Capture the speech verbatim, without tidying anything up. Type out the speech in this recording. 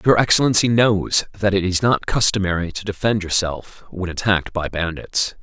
Your Excellency knows that it is not customary to defend yourself when attacked by bandits.